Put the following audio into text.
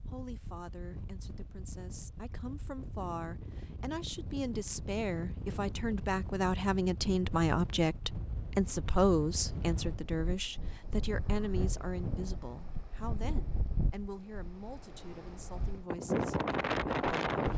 "Holy father," answered the Princess, "I come from far, and I should be in despair if I turned back without having attained my object." "And suppose," answered the dervish, "that your enemies are invisible, how then, and will hear a multitude of insulting voices?"